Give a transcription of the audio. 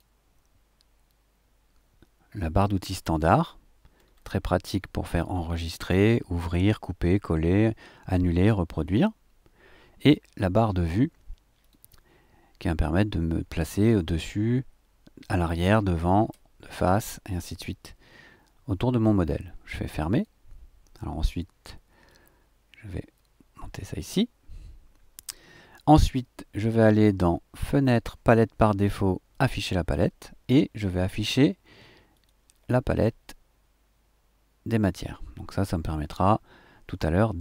La barre d'outils standard, très pratique pour faire enregistrer, ouvrir, couper, coller, annuler, reproduire. Et la barre de vue, qui va me permettre de me placer au-dessus, à l'arrière, devant, de face, et ainsi de suite, autour de mon modèle. Je fais fermer. Alors ensuite, je vais monter ça ici. Ensuite, je vais aller dans Fenêtre, palette par défaut, afficher la palette, et je vais afficher la palette des matières. Donc ça me permettra tout à l'heure